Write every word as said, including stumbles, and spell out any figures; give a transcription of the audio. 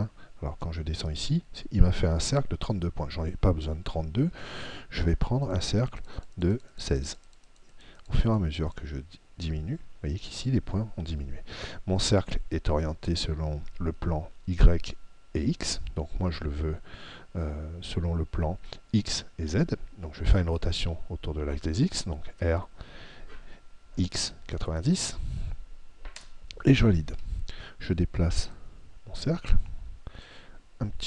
Alors quand je descends ici, il m'a fait un cercle de trente-deux points. J'en ai pas besoin de trente-deux. Je vais prendre un cercle de seize. Au fur et à mesure que je diminue, vous voyez qu'ici les points ont diminué. Mon cercle est orienté selon le plan Y et X. Donc moi je le veux euh, selon le plan X et Z. Donc je vais faire une rotation autour de l'axe des X. Donc R, X, quatre-vingt-dix. Et je valide. Je déplace mon cercle. Un petit